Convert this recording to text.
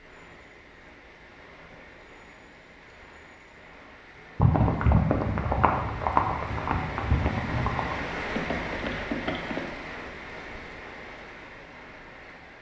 (no speech)